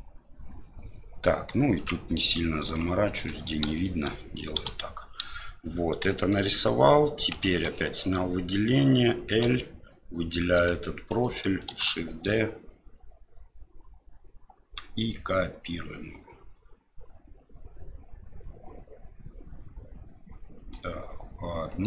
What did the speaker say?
Так, ну и тут не сильно заморачиваюсь, где не видно, делаю так. Вот, это нарисовал. Теперь опять снял выделение, L, выделяю этот профиль, Shift-D и копируем его. Так, ладно.